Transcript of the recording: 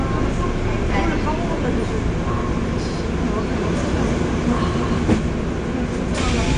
(no speech)